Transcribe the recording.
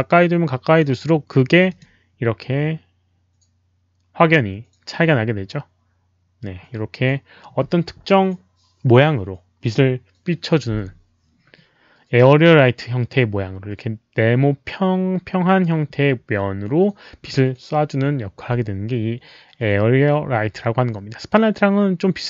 가까이 두면 가까이 둘수록 그게 이렇게 확연히 차이가 나게 되죠. 네, 이렇게 어떤 특정 모양으로 빛을 비춰주는 에어리어라이트 형태의 모양으로 이렇게 네모 평평한 형태의 면으로 빛을 쏴주는 역할을 하게 되는 게 이 에어리어라이트라고 하는 겁니다. 스팟라이트랑은 좀 비슷해요.